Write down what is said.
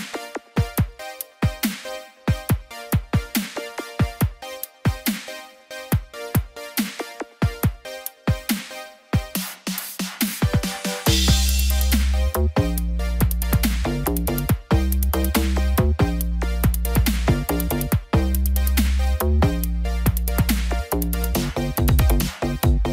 (no speech)